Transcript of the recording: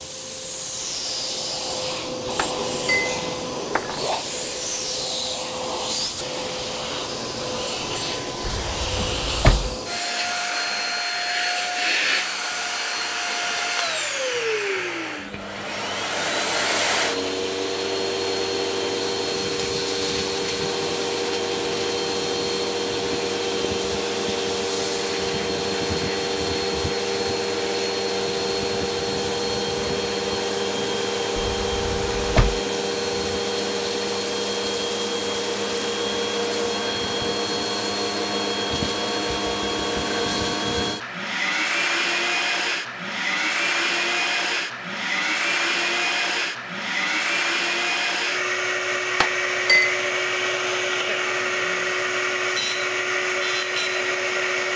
(no speech)